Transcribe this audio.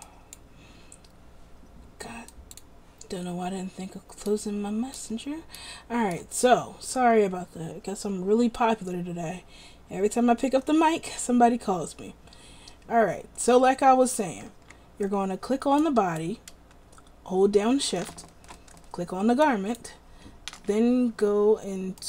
God, don't know why I didn't think of closing my messenger. Alright, so, sorry about that. I guess I'm really popular today. Every time I pick up the mic, somebody calls me. Alright, so like I was saying, you're going to click on the body, hold down shift, click on the garment, then go into